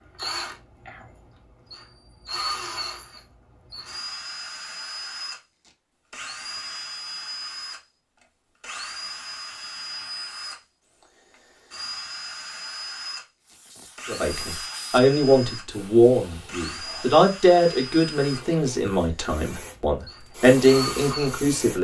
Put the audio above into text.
Baker, I only wanted to warn you that I've dared a good many things in my time. 1. Ending inconclusively.